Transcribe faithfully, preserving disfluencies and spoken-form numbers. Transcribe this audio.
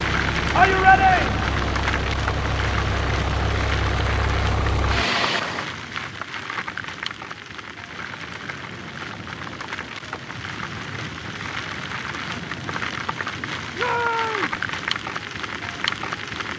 Are you ready?